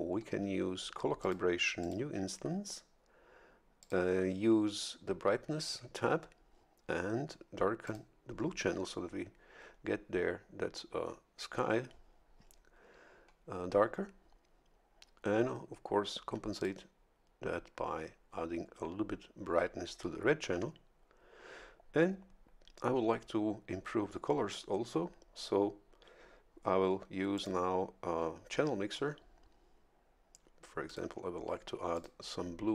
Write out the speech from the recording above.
we can use color calibration, new instance, use the brightness tab and darken the blue channel so that we get there that sky darker, and of course compensate that by adding a little bit brightness to the red channel. And I would like to improve the colors also, so I will use now a channel mixer. For example, I would like to add some blue